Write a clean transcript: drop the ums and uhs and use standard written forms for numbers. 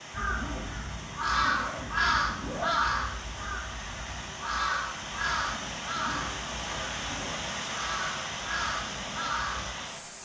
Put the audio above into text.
(no speech)